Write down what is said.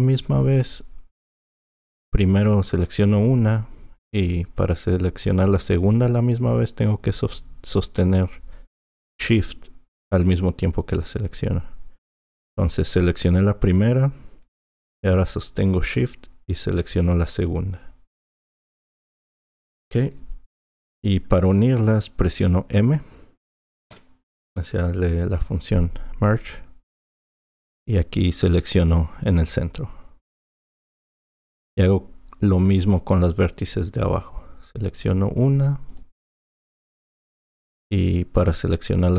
Misma vez, primero selecciono una y para seleccionar la segunda a la misma vez tengo que sostener Shift al mismo tiempo que la selecciono. Entonces seleccioné la primera y ahora sostengo Shift y selecciono la segunda. Ok. Y para unirlas presiono M hacia la función Merge. Y aquí selecciono en el centro. Y hago lo mismo con los vértices de abajo. Selecciono una. Y para seleccionar